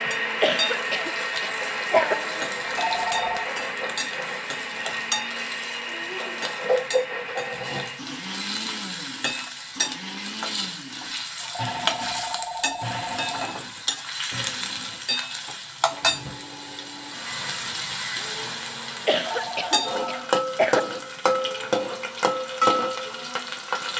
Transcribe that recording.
(no speech)